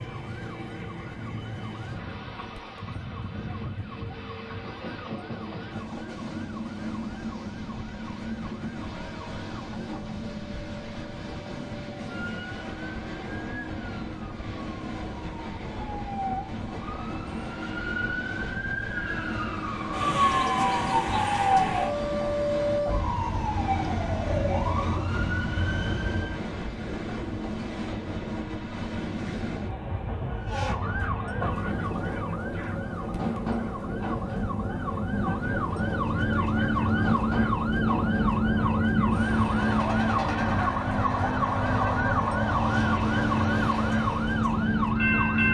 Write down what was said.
(no speech)